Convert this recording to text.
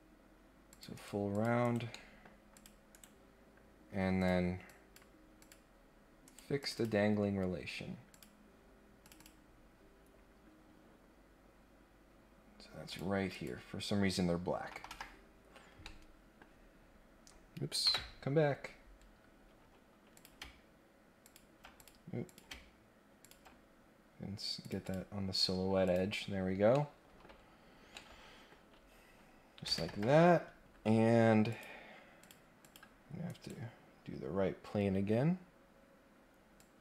So full round, and then fix the dangling relation. So that's right here. For some reason they're black. Oops, come back. Oop. Let's get that on the silhouette edge. There we go. Just like that. And I have to do the right plane again.